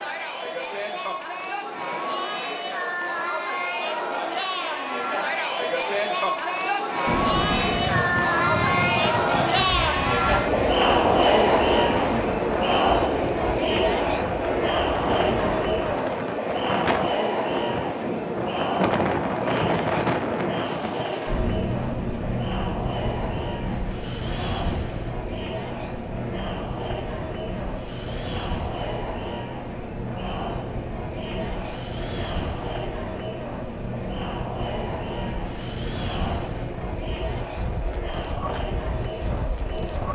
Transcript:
(no speech)